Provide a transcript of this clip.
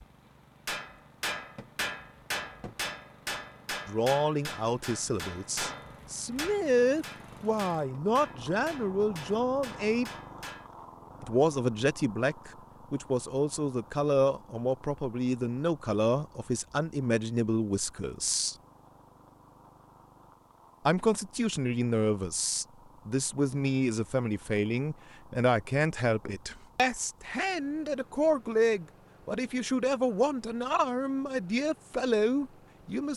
drawling out his syllables. Smith? Why not General John A. It was of a jetty black, which was also the color, or more probably the no color, of his unimaginable whiskers. I'm constitutionally nervous. This with me is a family failing, and I can't help it. Best hand and a cork leg, but if you should ever want an arm, my dear fellow, you must